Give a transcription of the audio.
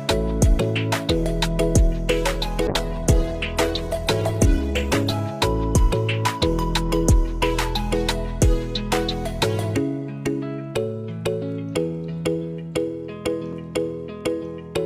(no speech)